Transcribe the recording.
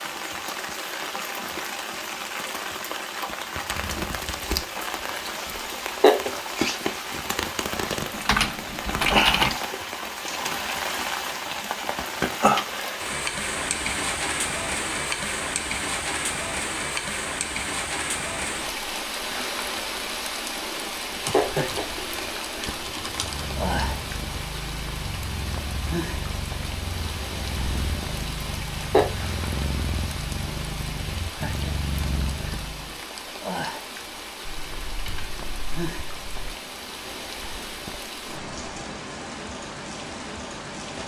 (no speech)